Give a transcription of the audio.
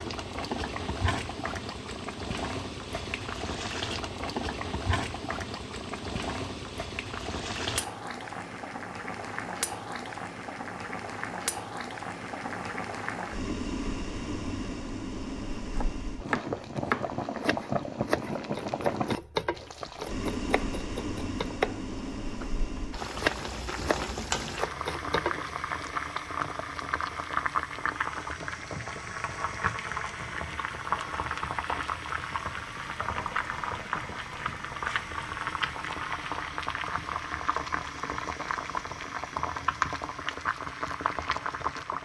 (no speech)